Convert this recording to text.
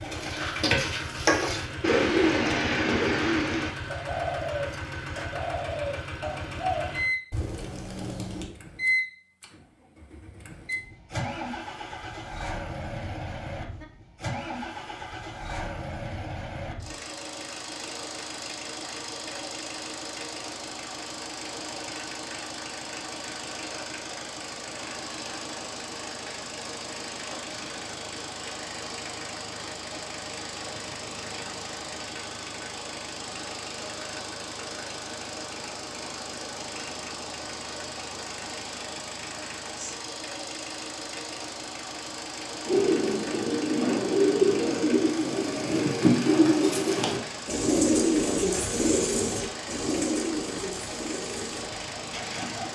(no speech)